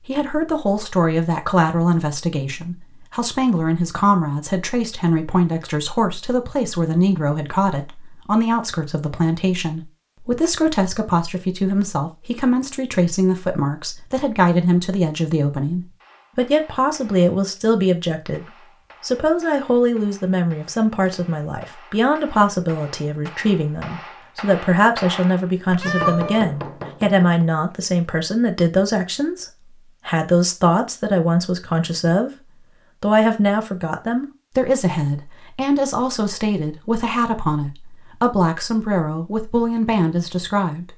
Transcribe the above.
He had heard the whole story of that collateral investigation, how Spangler and his comrades had traced Henry Poindexter's horse to the place where the Negro had caught it, on the outskirts of the plantation. With this grotesque apostrophe to himself, he commenced retracing the footmarks that had guided him to the edge of the opening. But yet possibly it will still be objected. Suppose I wholly lose the memory of some parts of my life, beyond a possibility of retrieving them, so that perhaps I shall never be conscious of them again. Yet am I not the same person that did those actions? Had those thoughts that I once was conscious of, though I have now forgot them? There is a head, and as also stated, with a hat upon it, a black sombrero with bullion band as described.